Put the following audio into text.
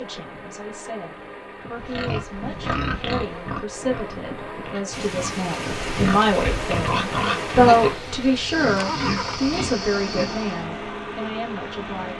pitching, as I said. Parker is much more precipitate as to this matter, in my way of thinking. Though, to be sure, he is a very good man, and I am much obliged.